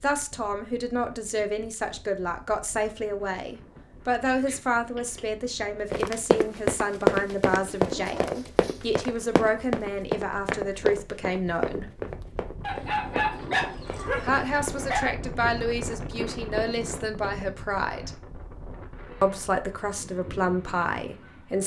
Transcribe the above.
Thus Tom, who did not deserve any such good luck, got safely away. But though his father was spared the shame of ever seeing his son behind the bars of jail, yet he was a broken man ever after the truth became known. Harthouse was attracted by Louisa's beauty no less than by her pride. Bobs like the crust of a plum pie, and